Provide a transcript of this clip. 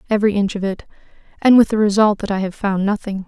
every inch of it, and with the result that I have found nothing.